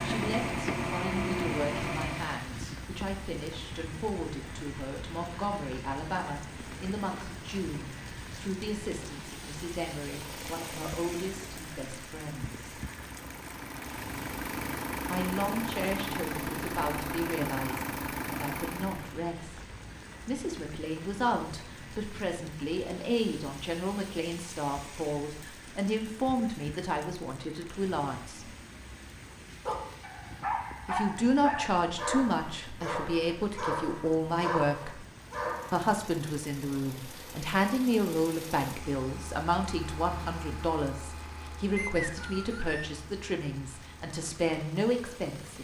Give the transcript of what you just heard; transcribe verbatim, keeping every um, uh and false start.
She left some fine needlework in my hands, which I finished and forwarded to her at Montgomery, Alabama, in the month of June, through the assistance of Missus Emery, one of her oldest and best friends. My long-cherished hope was about to be realized, and I could not rest. Missus McLean was out, but presently an aide on General McLean's staff called and informed me that I was wanted at Willard's. If you do not charge too much, I shall be able to give you all my work. Her husband was in the room, and handing me a roll of bank bills amounting to one hundred dollars, he requested me to purchase the trimmings and to spare no expense in